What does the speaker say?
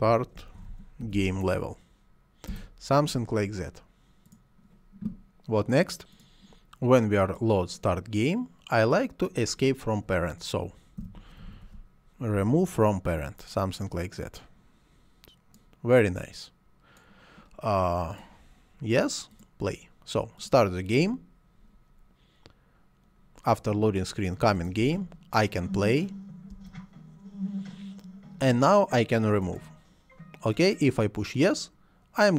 Start game level. Something like that. What next? When we are load start game, I like to escape from parent, so remove from parent, something like that. Very nice. Yes, play. So start the game. After loading screen coming game, I can play. And now I can remove. Okay, if I push yes, I am